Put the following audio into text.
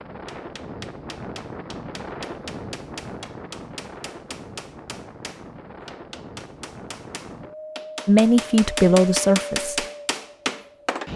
Many feet below the surface.